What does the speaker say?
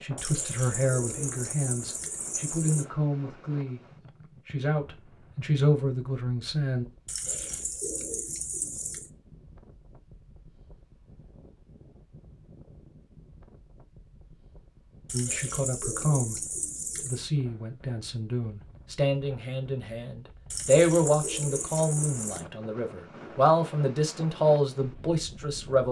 She twisted her hair with eager hands. She put in the comb with glee. She's out, and she's over the glittering sand. And she caught up her comb. To the sea went Dancing Dune. Standing hand in hand, they were watching the calm moonlight on the river, while from the distant halls the boisterous revel